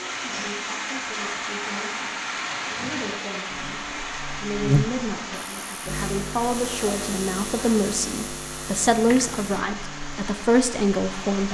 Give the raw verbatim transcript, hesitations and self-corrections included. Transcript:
And it was midnight. After having followed the shore to the mouth of the Mersey, the settlers arrived at the first angle formed